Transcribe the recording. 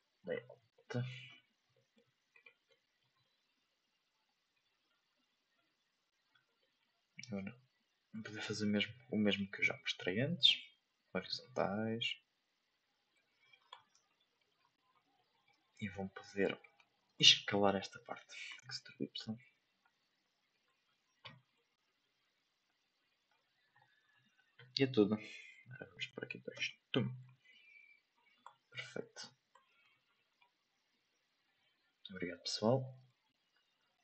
layout. Agora vou poder fazer o mesmo que eu já mostrei antes, horizontais, e vão poder escalar esta parte. Ctrl+Y. E é tudo. Agora vamos por aqui dois. Perfeito. Obrigado, pessoal.